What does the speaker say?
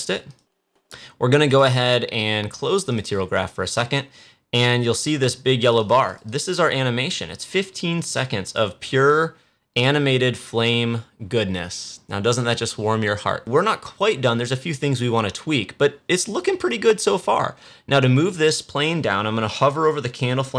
it. We're going to go ahead and close the material graph for a second, and you'll see this big yellow bar. This is our animation. It's 15 seconds of pure animated flame goodness. Now, doesn't that just warm your heart? We're not quite done. There's a few things we want to tweak, but it's looking pretty good so far. Now, to move this plane down, I'm going to hover over the candle flame